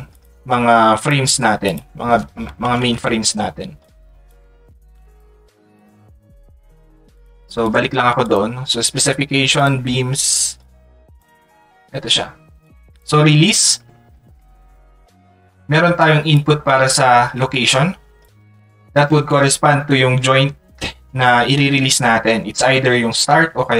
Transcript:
mga frames natin, mga main frames natin. So, balik lang ako doon. So, specification, beams. Ito siya. So, release. Meron tayong input para sa location. That would correspond to yung joint na i-release natin. It's either yung start o kaya